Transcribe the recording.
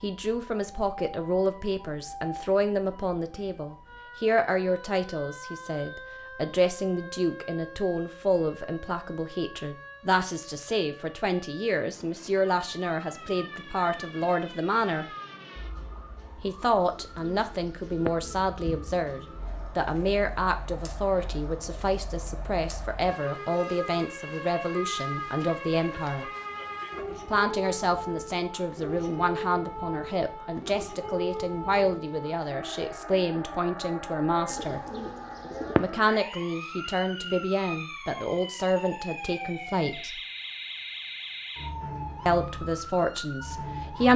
He drew from his pocket a roll of papers, and throwing them upon the table, "Here are your titles," he said, addressing the Duke in a tone full of implacable hatred. "That is to say, for 20 years Monsieur Lacheneur has played the part of lord of the manor." He thought, and nothing could be more sadly absurd, that a mere act of authority would suffice to suppress for ever all the events of the Revolution and of the Empire. Planting herself in the centre of the room, one hand upon her hip, and gesticulating wildly with the other, she exclaimed, pointing to her master. Mechanically he turned to Bibiaine, but the old servant had taken flight. Helped with his fortunes, he